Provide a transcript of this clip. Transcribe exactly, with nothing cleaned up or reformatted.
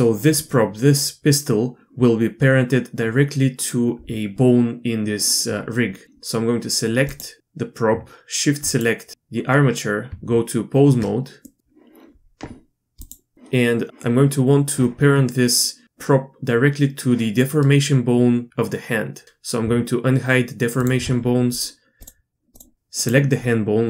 So this probe, this pistol, will be parented directly to a bone in this uh, rig. So I'm going to select the prop, shift select the armature, go to pose mode, and I'm going to want to parent this prop directly to the deformation bone of the hand. So I'm going to unhide deformation bones, select the hand bone,